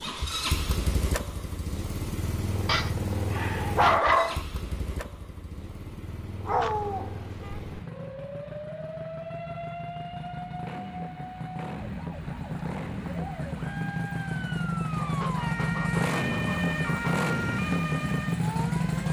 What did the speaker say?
(no speech)